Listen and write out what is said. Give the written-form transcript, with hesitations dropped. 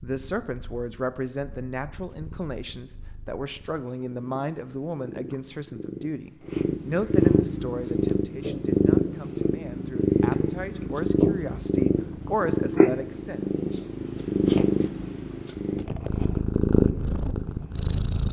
The serpent's words represent the natural inclinations that were struggling in the mind of the woman against her sense of duty. Note that in the story, the temptation did not come to man through his appetite or his curiosity or his aesthetic sense.